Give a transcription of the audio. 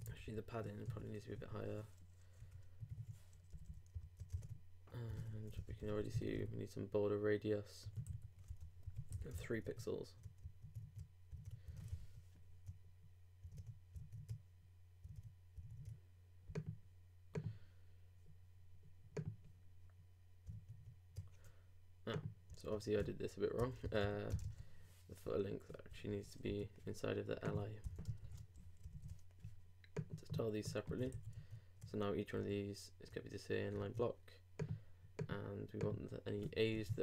Actually, the padding probably needs to be a bit higher. And we can already see we need some border radius of 3 pixels. So obviously I did this a bit wrong. The footer length actually needs to be inside of the li. To style these separately. So now each one of these is going to be the same line block, and we want any A's that